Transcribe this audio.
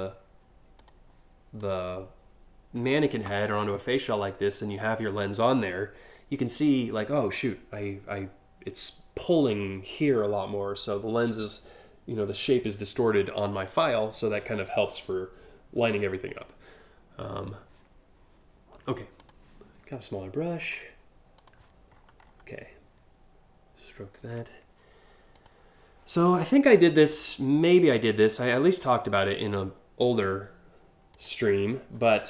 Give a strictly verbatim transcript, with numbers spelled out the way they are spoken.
the mannequin head or onto a face shell like this, and you have your lens on there, you can see like, oh shoot, I, I, it's pulling here a lot more. So the lens is, you know, the shape is distorted on my file. So that kind of helps for lining everything up. Um, okay, got a smaller brush. Okay, stroke that. So I think I did this, maybe I did this, I at least talked about it in an older stream, but